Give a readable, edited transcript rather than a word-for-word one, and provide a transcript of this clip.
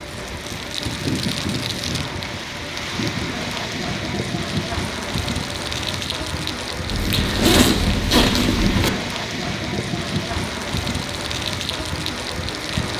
(no speech)